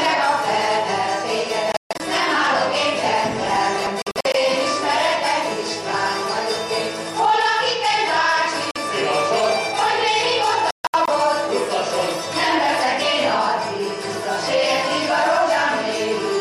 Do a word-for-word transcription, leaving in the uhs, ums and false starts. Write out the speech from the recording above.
(no speech)